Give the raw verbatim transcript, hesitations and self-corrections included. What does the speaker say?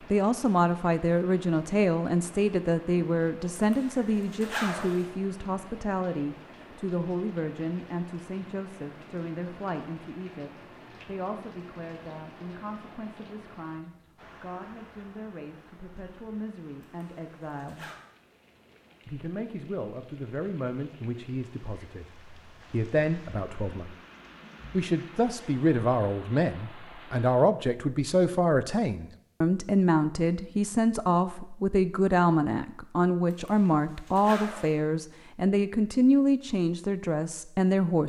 They also modified their original tale and stated that they were descendants of the Egyptians who refused hospitality to the Holy Virgin and to Saint Joseph during their flight into Egypt. They also declared that, in consequence of this crime, God had doomed their race to perpetual misery and exile. He can make his will up to the very moment in which he is deposited. He is then about twelve months. We should thus be rid of our old men, and our object would be so far attained. Armed and mounted, he sent off with a good almanac, on which are marked all the fairs, and they continually changed their dress and their horses.